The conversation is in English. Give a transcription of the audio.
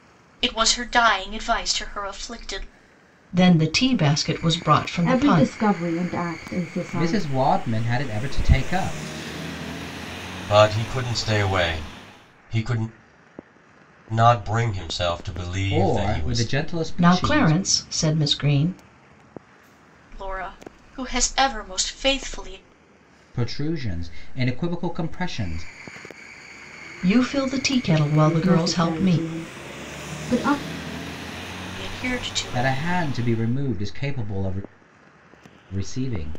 It was her dying advice to her afflicted. Then the tea basket was brought from the punt. Every discovery and act in society. Mrs. Wadman had it ever to take up. But he couldn't stay away. He couldn't not bring himself to believe that he was... with the gentlest species. Now, Clarence, said Miss Green. Laura, who has ever most faithfully... protrusions and equivocal compressions. You fill the tea kettle while the girls help me. But adhered to that a hand to be removed is capable of receiving.